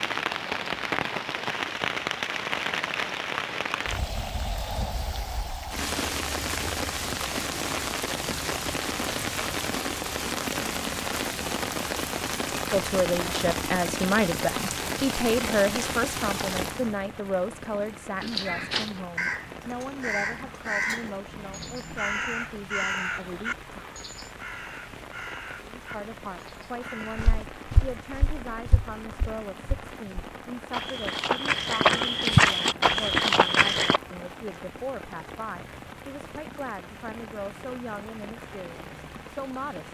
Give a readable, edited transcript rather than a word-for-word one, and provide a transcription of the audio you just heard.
To her ladyship as he might have been. He paid her his first compliment the night the rose-colored satin dress came home. No one would ever have called him emotional or prone to enthusiasm a week. Heart of heart, twice in one night, he had turned his eyes upon this girl of 16 and suffered a sudden shock of enthusiasm for something like in which he had before passed by. He was quite glad to find the girl so young and inexperienced, so modest